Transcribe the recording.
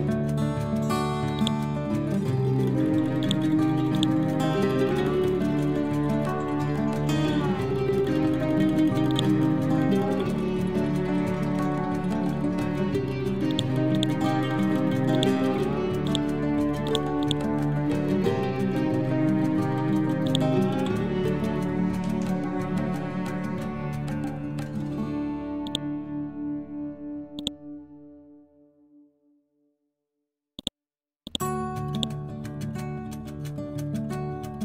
(no speech)